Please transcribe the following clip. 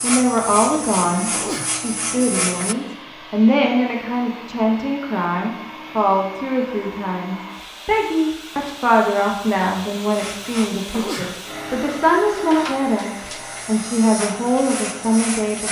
When they were all gone, she stood a moment, and then in a kind of chanting cry, called 2 or 3 times, "Becky!" much farther off now than when it seemed a picture. But the sun was not yet up, and she had the whole of a summer day before